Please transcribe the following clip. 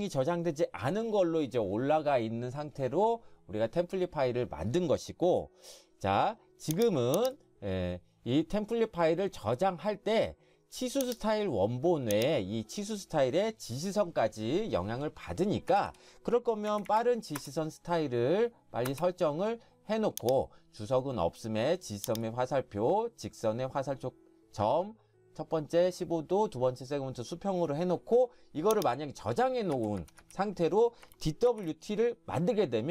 저장되지 않은 걸로 이제 올라가 있는 상태로 우리가 템플릿 파일을 만든 것이고, 자, 지금은 이 템플릿 파일을 저장할 때 치수 스타일 원본에 이 치수 스타일의 지시선까지 영향을 받으니까, 그럴 거면 빠른 지시선 스타일을 빨리 설정을 해놓고, 주석은 없음에 지시선의 화살표, 직선의 화살표 점, 첫 번째 15도, 두 번째 세그먼트 수평으로 해놓고, 이거를 만약에 저장해 놓은 상태로 DWT를 만들게 되면